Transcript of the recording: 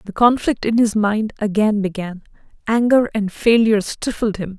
The conflict in his mind again began. Anger and failure stifled him.